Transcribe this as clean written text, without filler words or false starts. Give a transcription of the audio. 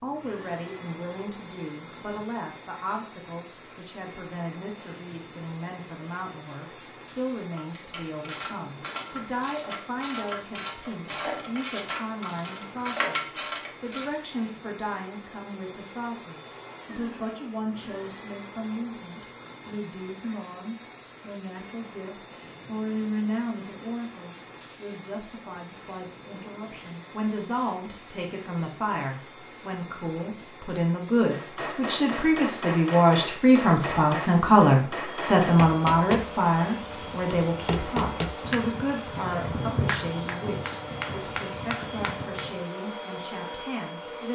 All were ready and willing to do, but alas, the obstacles which had prevented Mr. Reed getting men for the mountain work still remained to be overcome. To dye a fine delicate pink, use of carmine saucers. The directions for dyeing come with the saucers. So such a one chose to make some movement, with beads and arms, or natural gifts, or in renown as an oracle, would justify the slightest interruption. When dissolved, take it from the fire. When cool, put in the goods, which should previously be washed free from spots and color. Set them on a moderate fire, where they will keep hot, till the goods are of the shade you wish. It is excellent for shaving and chapped hands.